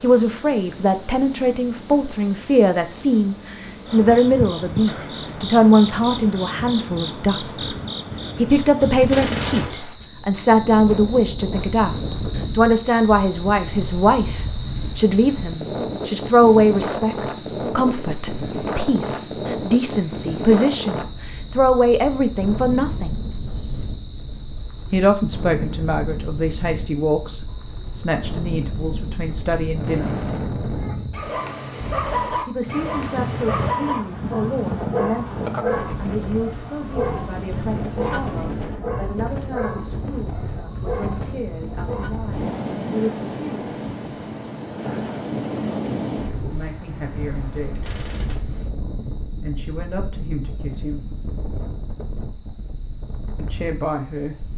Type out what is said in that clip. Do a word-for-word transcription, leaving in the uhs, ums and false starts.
He was afraid for that penetrating, faltering fear that seemed, in the very middle of a beat, to turn one's heart into a handful of dust. He picked up the paper at his feet and sat down with a wish to think it out, to understand why his wife, his wife, should leave him, should throw away respect, comfort, peace, decency, position, throw away everything for nothing. He had often spoken to Margaret of these hasty walks, snatched in the intervals between study and dinner. He perceived himself so extremely forlorn mentally, and was moved so deeply by the effect of his sorrow, that another turn of the screw would bring tears out of his eyes. He was furious. It will make me happier indeed. And she went up to him to kiss him. A chair by her